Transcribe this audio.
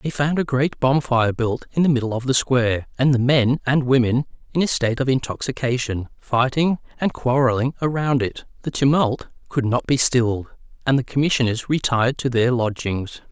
He found a great bonfire built in the middle of the square, and the men and women in a state of intoxication, fighting and quarrelling around it. The tumult could not be stilled, and the commissioners retired to their lodgings.